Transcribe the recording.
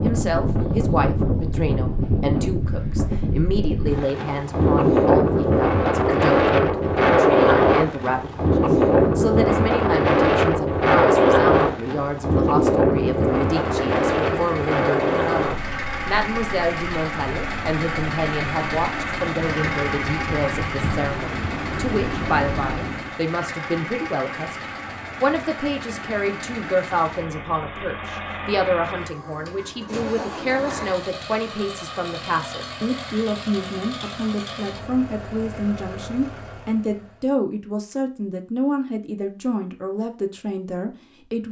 Himself, his wife, Matryona, and 2 cooks immediately laid hands upon all the inhabitants of the dovecote, the latrine, and the rabbit-hutches, so that as many lamentations and cries resounded in the yards of the hostelry of the Medici as were formerly heard in London. Mademoiselle de Montalais and her companion had watched from their window the details of this ceremony, to which, by the by, they must have been pretty well accustomed. One of the pages carried 2 gerfalcons upon a perch, the other a hunting horn, which he blew with a careless note at 20 paces from the castle. A great deal of movement upon the platform at Willesden Junction, and that though it was certain that no one had either joined or left the train there, it